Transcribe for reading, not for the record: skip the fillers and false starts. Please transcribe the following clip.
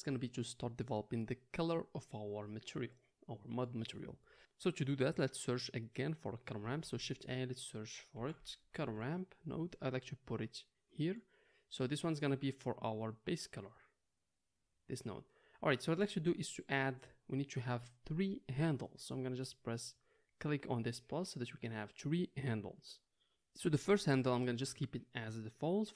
it's going to be to start developing the color of our material, our mud material. So to do that, let's search again for a color ramp. So Shift A, let's search for it, color ramp node. I'd like to put it here. So this one's going to be for our base color, this node. All right, so what I'd like to do is to add, we need to have 3 handles. So I'm going to just click on this plus so that we can have 3 handles. So the first handle, I'm going to just keep it as default